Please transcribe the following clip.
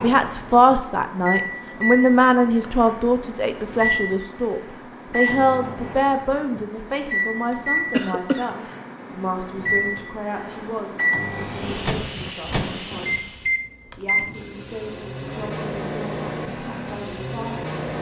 We had to fast that night, and when the man and his 12 daughters ate the flesh of the stork, they hurled the bare bones in the faces of my sons and myself. The master was going to cry out he was, the asses was going to